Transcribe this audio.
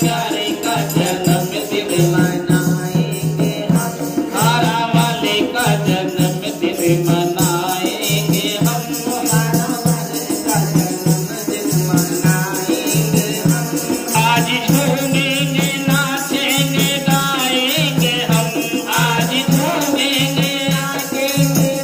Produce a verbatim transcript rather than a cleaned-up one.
(no speech)